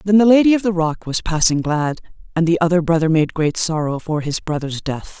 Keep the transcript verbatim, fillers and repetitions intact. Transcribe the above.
Then the Lady of the Rock was passing glad, and the other brother made great sorrow for his brother's death.